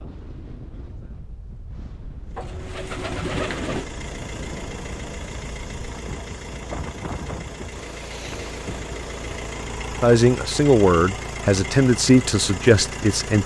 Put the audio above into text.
A single word has a tendency to suggest its